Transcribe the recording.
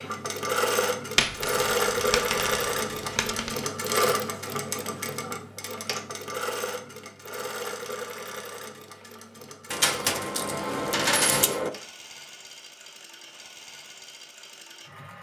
(no speech)